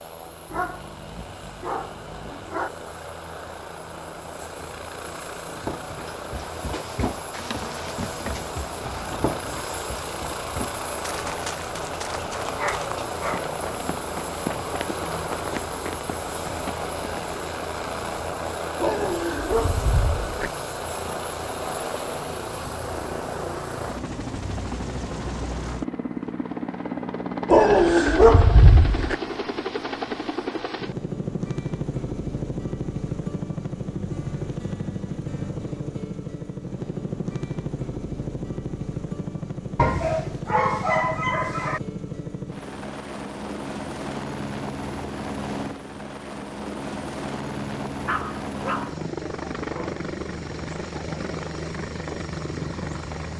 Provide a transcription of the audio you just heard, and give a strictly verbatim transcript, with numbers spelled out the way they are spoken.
(no speech)